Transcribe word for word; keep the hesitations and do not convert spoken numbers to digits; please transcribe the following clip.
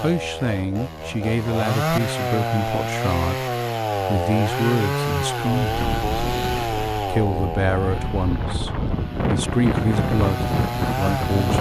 So saying, she gave the lad a piece of broken potsherd with these words inscribed on it: "Kill the bearer at once, and sprinkle his blood like water